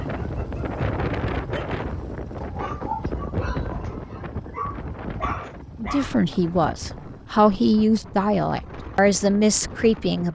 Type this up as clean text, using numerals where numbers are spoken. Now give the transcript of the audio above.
Different he was, how he used dialect, or as the mist creeping